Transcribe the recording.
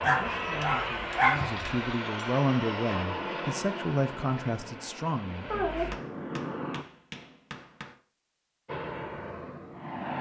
Years of puberty were well underway. His sexual life contrasted strongly.